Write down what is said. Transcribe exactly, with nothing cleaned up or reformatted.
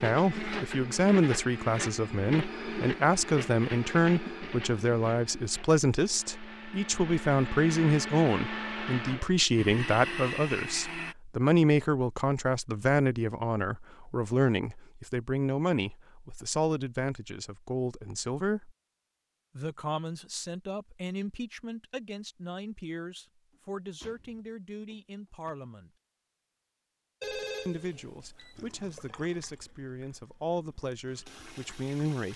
Now, if you examine the three classes of men, and ask of them in turn which of their lives is pleasantest, each will be found praising his own, and depreciating that of others. The money-maker will contrast the vanity of honor, or of learning, if they bring no money, with the solid advantages of gold and silver. The Commons sent up an impeachment against nine peers for deserting their duty in Parliament. Individuals, which has the greatest experience of all the pleasures which we enumerate.